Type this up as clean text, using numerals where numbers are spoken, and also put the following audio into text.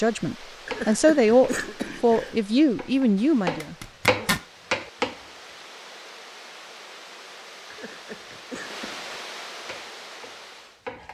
judgment. And so they ought. For if you, even you, my dear,